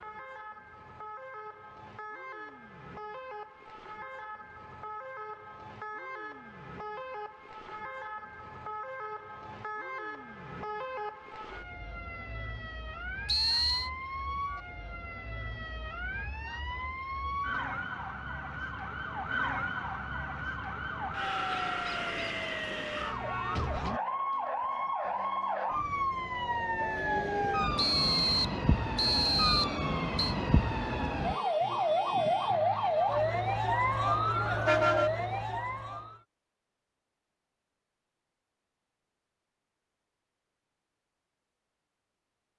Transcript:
(no speech)